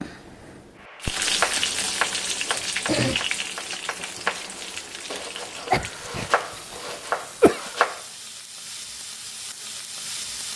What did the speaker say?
(no speech)